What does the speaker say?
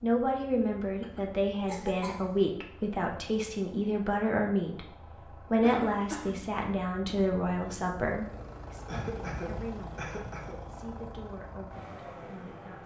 Nobody remembered that they had been a week without tasting either butter or meat. When at last they sat down to the royal supper, expecting every moment to see the door opened, and would not